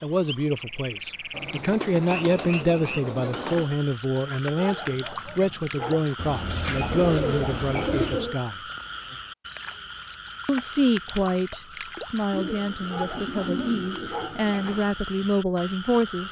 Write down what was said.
It was a beautiful place. The country had not yet been devastated by the full hand of war, and the landscape, rich with the growing crops, lay glowing under the bright April sky. "I don't see quite," smiled Danton with recovered ease, and rapidly mobilizing forces.